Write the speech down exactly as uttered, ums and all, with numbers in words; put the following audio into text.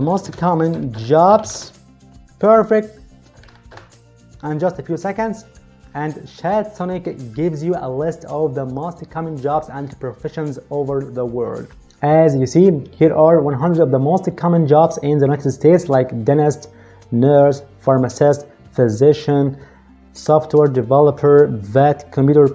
Most common jobs, perfect, and just a few seconds. And ChatSonic gives you a list of the most common jobs and professions over the world. As you see, here are one hundred of the most common jobs in the United States, like dentist, nurse, pharmacist, physician, software developer, vet, computer